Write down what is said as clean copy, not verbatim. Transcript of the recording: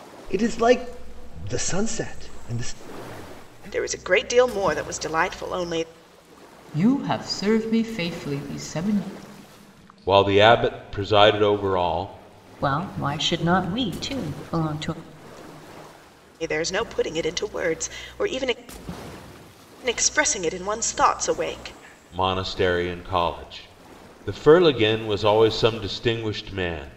It is like the sunset and the... There is a great deal more that was delightful, only... You have served me faithfully these 7 years. While the abbot presided over all... Well, why should not we, too, belong to... There's no putting it into words, or even expressing it in one's thoughts awake. Monastery and college. The Ferlegin was always some distinguished man.